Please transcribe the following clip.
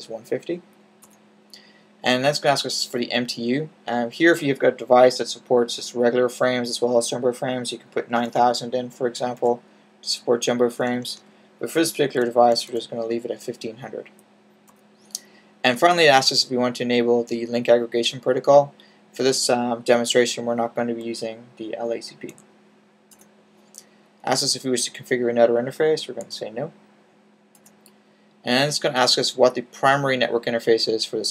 is 150. And that's going to ask us for the MTU. Here, if you've got a device that supports just regular frames as well as jumbo frames, you can put 9000 in, for example, to support jumbo frames. But for this particular device, we're just going to leave it at 1500. And finally, it asks us if we want to enable the link aggregation protocol. For this demonstration, we're not going to be using the LACP. Asks us if we wish to configure another interface. We're going to say no. And it's going to ask us what the primary network interface is for this